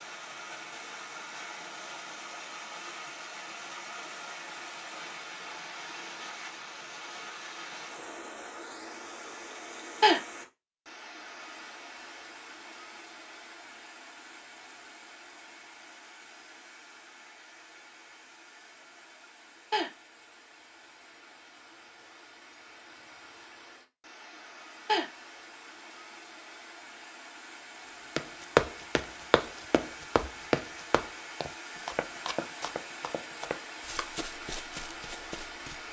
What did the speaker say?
(no speech)